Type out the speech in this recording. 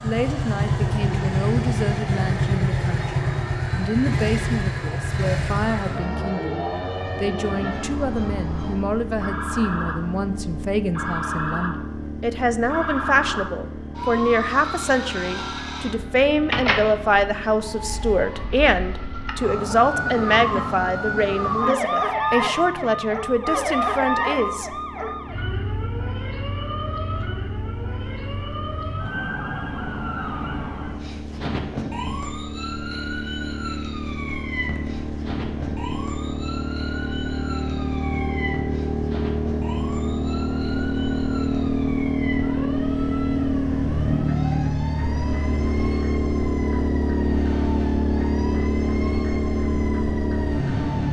Late at night they came to an old deserted mansion in the country, and in the basement of this, where a fire had been kindled, they joined 2 other men whom Oliver had seen more than once in Fagin's house in London. It has now been fashionable, for near half a century, to defame and vilify the House of Stuart, and to exalt and magnify the reign of Elizabeth. A short letter to a distant friend is,